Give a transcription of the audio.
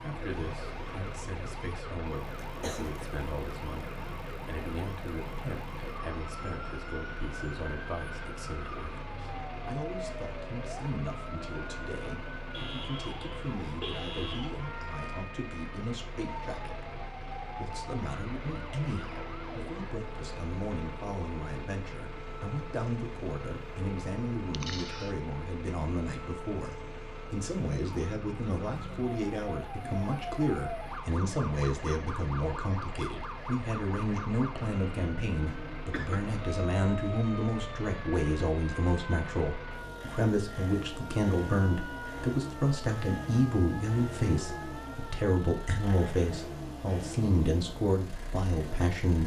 After this, Alex set his face homeward as he had spent all his money, and he began to repent of having spent his gold pieces on advice that seemed worthless. I always thought him sane enough until today, but you can take it from me that either he or I ought to be in a straitjacket. What's the matter with me anyhow? Before breakfast on the morning following my adventure, I went down the corridor and examined the room in which Barrymore had been on the night before. In some ways, they have within the last 48 hours become much clearer, and in some ways they have become more complicated. We had arranged no plan of campaign, but the baronet is a man to whom the most direct way is always the most natural. The crevice in which the candle burned, there was thrust out an evil yellow face, a terrible animal face, all seamed and scored with vile passion and